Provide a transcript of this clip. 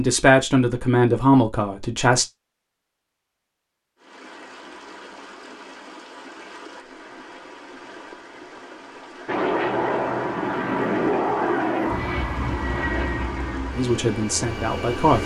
dispatched under the command of Hamilcar to chastise. Which had been sent out by Carthage.